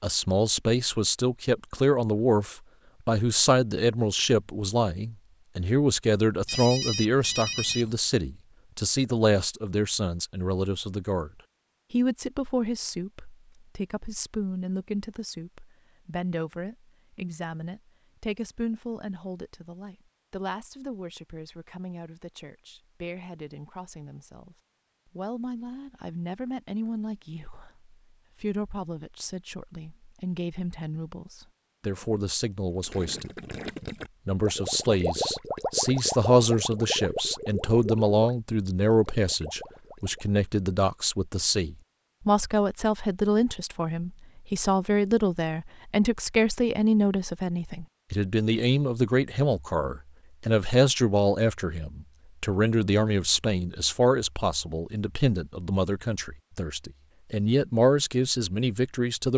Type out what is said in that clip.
A small space was still kept clear on the wharf by whose side the admiral's ship was lying, and here was gathered a throng of the aristocracy of the city to see the last of their sons and relatives of the Guard. He would sit before his soup, take up his spoon and look into the soup, bend over it, examine it, take a spoonful and hold it to the light. The last of the worshippers were coming out of the church, bareheaded and crossing themselves. "Well, my lad, I've never met anyone like you," Fyodor Pavlovitch said shortly, and gave him 10 rubles. Therefore the signal was hoisted. Numbers of slaves seized the hawsers of the ships and towed them along through the narrow passage which connected the docks with the sea. Moscow itself had little interest for him. He saw very little there, and took scarcely any notice of anything. It had been the aim of the great Hamilcar, and of Hasdrubal after him, to render the army of Spain as far as possible independent of the mother country, thirsty. And yet Mars gives as many victories to the